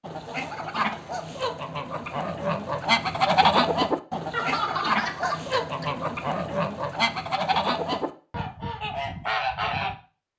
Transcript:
(no speech)